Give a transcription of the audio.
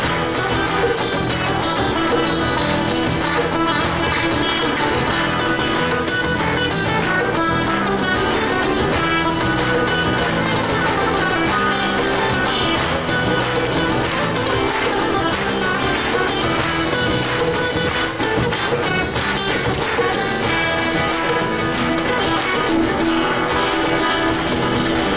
(no speech)